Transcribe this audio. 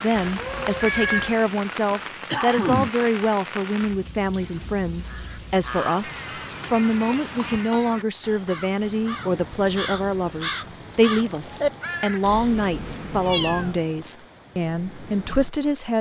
Then, as for taking care of oneself, that is all very well for women with families and friends. As for us, from the moment we can no longer serve the vanity or the pleasure of our lovers, they leave us, and long nights follow long days." Anne, and twisted his head